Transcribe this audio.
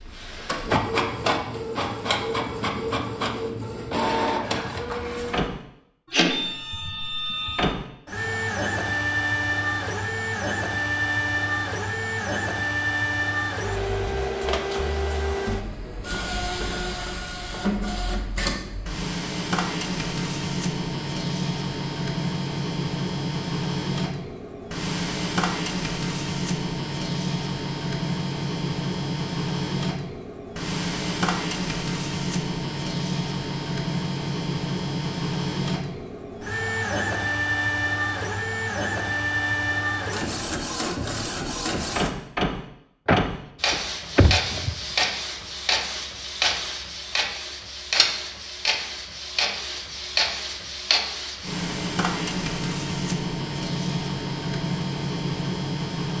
(no speech)